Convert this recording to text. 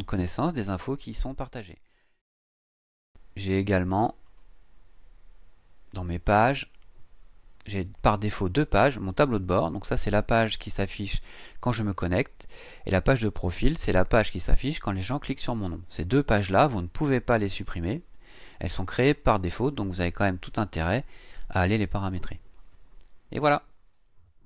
connaissance des infos qui sont partagées. J'ai également, dans mes pages, j'ai par défaut 2 pages, mon tableau de bord, donc ça c'est la page qui s'affiche quand je me connecte, et la page de profil, c'est la page qui s'affiche quand les gens cliquent sur mon nom. Ces 2 pages-là, vous ne pouvez pas les supprimer, elles sont créées par défaut, donc vous avez quand même tout intérêt à aller les paramétrer. Et voilà.